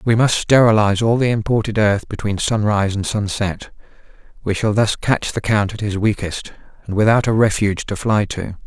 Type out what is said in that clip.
We must sterilize all the imported earth between sunrise and sunset. We shall thus catch the Count at his weakest, and without a refuge to fly to.